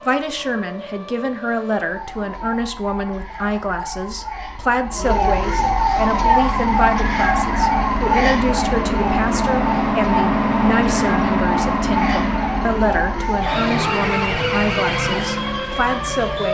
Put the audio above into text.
Vida Sherman had given her a letter to an earnest woman with eyeglasses, plaid silkways, and a belief in Bible classes, who introduced her to the pastor and the nicer members of Tin Cup. A letter to an earnest woman with eyeglasses, plaid silkways,